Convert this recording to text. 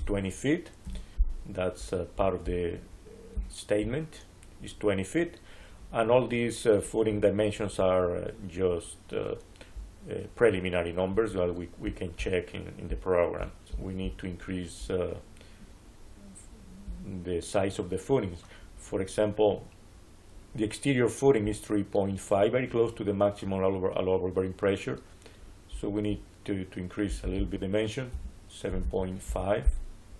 20 feet. That's part of the statement, is 20 feet. And all these footing dimensions are just preliminary numbers that we can check in the program. So we need to increase the size of the footings. For example, the exterior footing is 3.5, very close to the maximum allowable bearing pressure. So we need to increase a little bit dimension, 7.5.